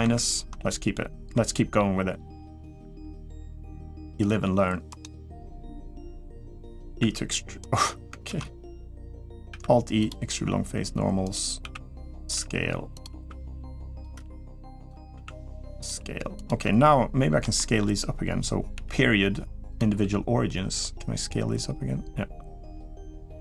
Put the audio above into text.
Let's keep it. Let's keep going with it. You live and learn. E to extrude. Oh, okay. Alt E, extrude long face, normals, scale. Scale. Okay, now maybe I can scale these up again. So period, individual origins. Can I scale these up again? Yeah.